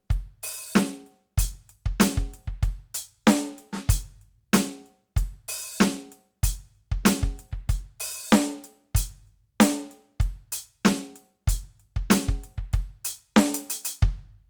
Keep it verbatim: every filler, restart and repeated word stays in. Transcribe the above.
(no speech)